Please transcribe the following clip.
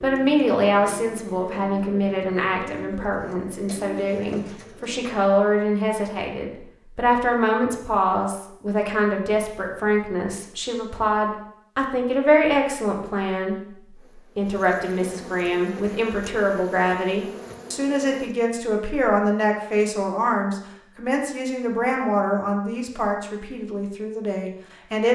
But immediately I was sensible of having committed an act of impertinence in so doing, for she colored and hesitated. But after a moment's pause, with a kind of desperate frankness, she replied, "I think it a very excellent plan," interrupted Mrs. Graham with imperturbable gravity. As soon as it begins to appear on the neck, face, or arms, commence using the bran water on these parts repeatedly through the day, and it